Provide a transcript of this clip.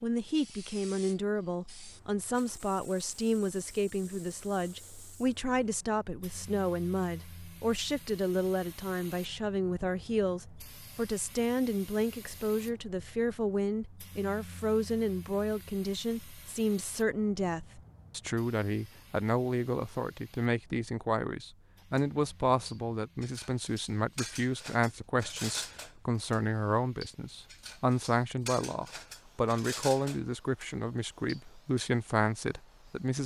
When the heat became unendurable, on some spot where steam was escaping through the sludge, we tried to stop it with snow and mud, or shifted a little at a time by shoving with our heels, for to stand in blank exposure to the fearful wind in our frozen and broiled condition seemed certain death. It's true that he had no legal authority to make these inquiries, and it was possible that Mrs. Bensusan might refuse to answer questions concerning her own business, unsanctioned by law. But on recalling the description of Miss Greeb, Lucian fancied that Mrs.